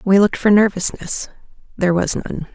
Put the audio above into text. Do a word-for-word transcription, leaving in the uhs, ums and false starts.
We looked for nervousness. There was none.